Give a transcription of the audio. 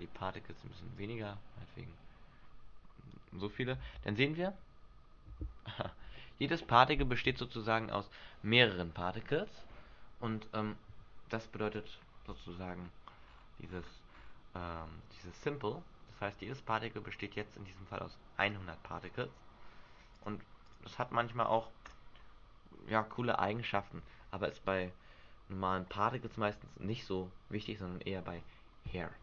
Die Particles ein bisschen weniger, meinetwegen so viele. Dann sehen wir, jedes Partikel besteht sozusagen aus mehreren Particles. Und das bedeutet sozusagen dieses Simple. Das heißt, jedes Partikel besteht jetzt in diesem Fall aus 100 Particles. Und das hat manchmal auch ja, coole Eigenschaften, aber ist bei normalen Particles meistens nicht so wichtig, sondern eher bei Hair.